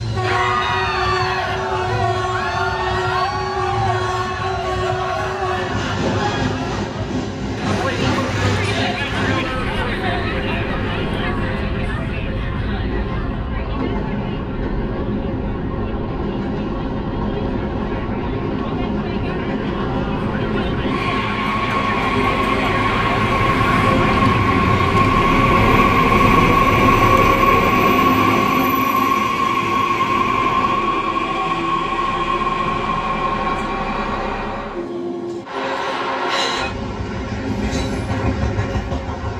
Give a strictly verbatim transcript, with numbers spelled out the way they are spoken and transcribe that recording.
(no speech)